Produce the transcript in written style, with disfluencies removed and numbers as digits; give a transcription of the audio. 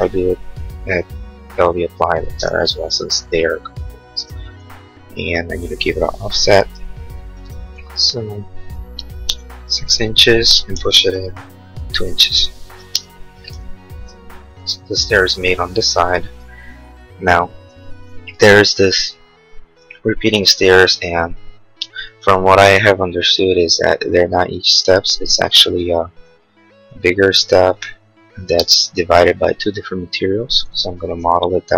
do it, they'll be applied there as well, since they are components. And I need to give it an offset, so 6 inches, and push it in 2 inches. So the stair is made on this side. Now there's this repeating stairs, and from what I have understood is that they're not each steps, it's actually a bigger step that's divided by 2 different materials. So I'm going to model it that